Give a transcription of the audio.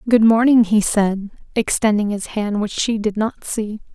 "Good morning," he said, extending his hand, which she did not see.